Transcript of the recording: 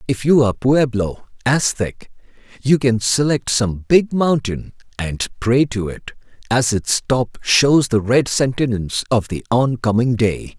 If you are Pueblo, Aztec, you can select some big mountain and pray to it, as its top shows the red sentinels of the oncoming day.